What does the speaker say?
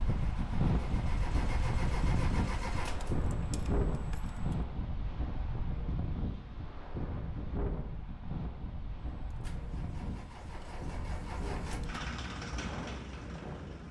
(no speech)